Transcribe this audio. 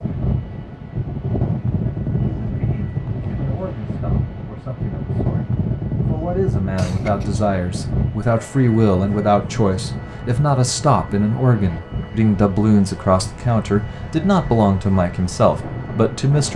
An organ stop, or something of the sort. For what is a man without desires, without free will and without choice, if not a stop in an organ? Reading doubloons across the counter did not belong to Mike himself, but to Mr.